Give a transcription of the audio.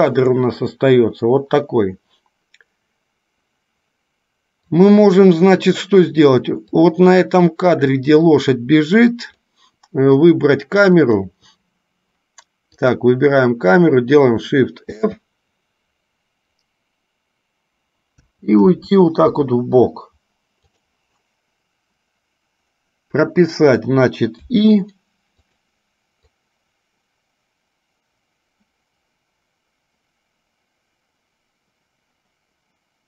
Кадр у нас остается вот такой. Мы можем, значит, что сделать? Вот на этом кадре, где лошадь бежит, выбрать камеру. Так, выбираем камеру, делаем Shift-F. И уйти вот так вот в бок. Прописать, значит, И.